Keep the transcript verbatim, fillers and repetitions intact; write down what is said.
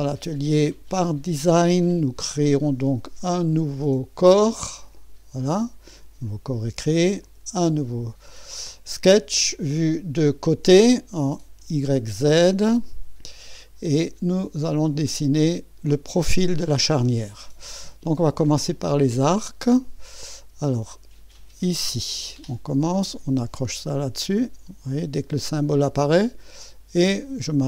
Dans l'atelier Part Design, nous créons donc un nouveau corps. Voilà, un nouveau corps est créé, un nouveau sketch vu de côté en Y Z. Et nous allons dessiner le profil de la charnière. Donc on va commencer par les arcs. Alors ici, on commence, on accroche ça là-dessus. Vous voyez, dès que le symbole apparaît, et je